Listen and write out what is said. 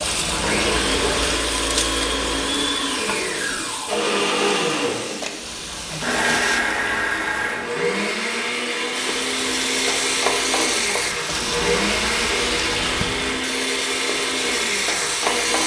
(no speech)